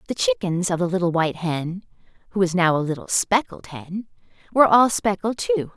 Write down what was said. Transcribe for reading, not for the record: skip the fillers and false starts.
The chickens of the little white hen, who was now a little speckled hen, were all speckled too.